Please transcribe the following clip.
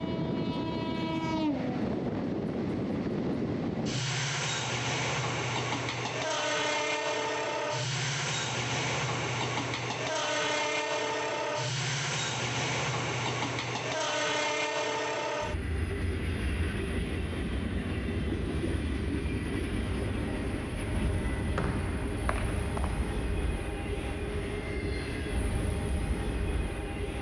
(no speech)